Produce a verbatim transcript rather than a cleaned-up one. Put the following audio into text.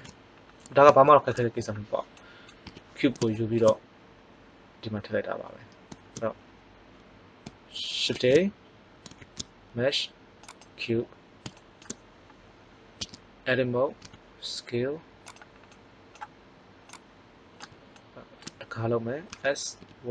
ဒါကဘာမှတော့ခက်ခဲတဲ့ကိစ္စမဟုတ်ပါဘူး cube ကိုယူပြီးတော့ဒီမှာထည့်လိုက်တာပါပဲအဲ့တော့ shift A mesh cube edit mode scale တစ်ခါလုံးမယ် S